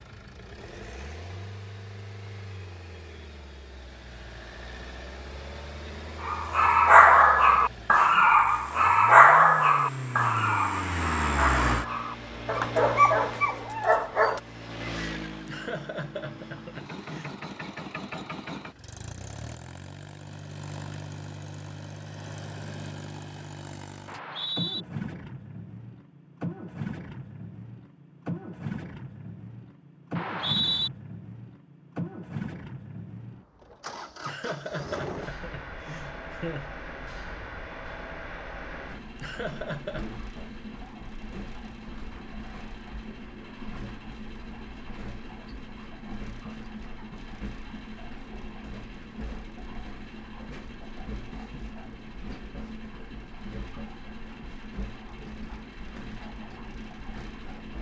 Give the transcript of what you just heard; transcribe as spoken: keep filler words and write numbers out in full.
(no speech)